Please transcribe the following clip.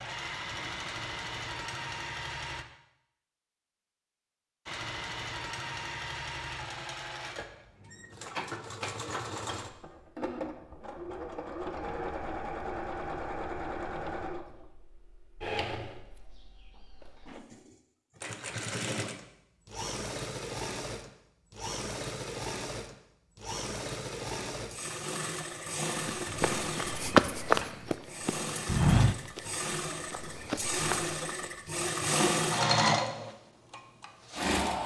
(no speech)